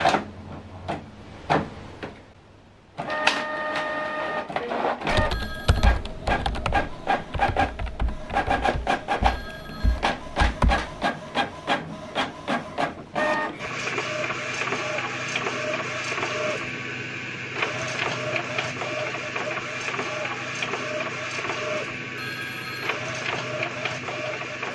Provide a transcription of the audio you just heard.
(no speech)